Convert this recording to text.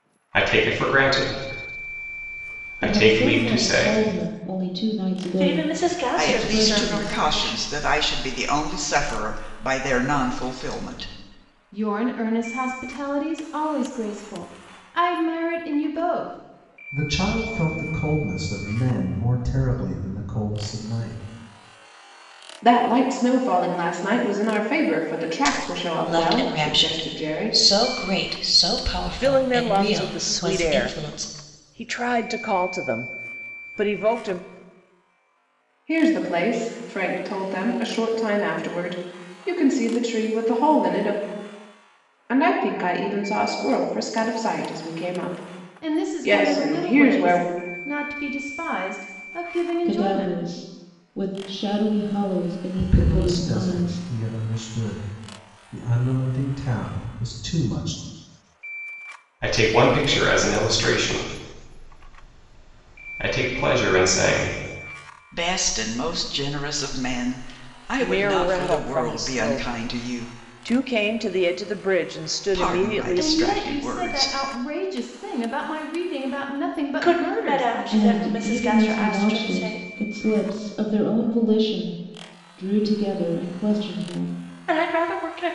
I take it for granted. I take leave to say. Only 2 nights ago. Even Mrs. Gaster. I at least took precautions that I should be the only sufferer by their non-fulfillment. Your and Ernest's hospitality is always graceful. I admire it in you both. The child felt the coldness of men more terribly than the coldness of night. That light snow falling last night was in our favor, for the tracks will show up well. Love and rapture, Jerry. So great, so powerful, filling their lungs with the sweet air. He tried to call to them, but evoked him. Here's the place, Frank told them a short time afterward. You can see the tree with the hole in it. And I think I even saw a squirrel frisk out of sight as we came up. And this is yes, one of the here's ways, where not to be despised, of giving enjoyment. With shadowy hollows beneath the coast suns. He had understood. The unrelenting town was too much. I take one picture as an illustration. I take pleasure in saying, best and most generous of men, I would not for the world be unkind to you. 2 came to the edge of the bridge and stood immediately distracted words. And yet you said that outrageous thing about my reading about nothing but murder. Madame, she said Mrs. Gaster asked her to say. Its lips, of their own volition, drew together and questioned him. And I'd rather work in a